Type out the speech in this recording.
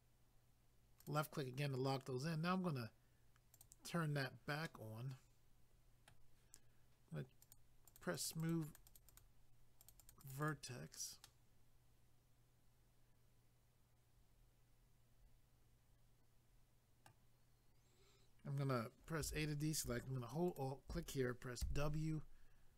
Left click again to lock those in. Now I'm going to turn that back on. I'm going to press smooth vertex. I'm going to press A to deselect. I'm going to hold Alt, click here, press W,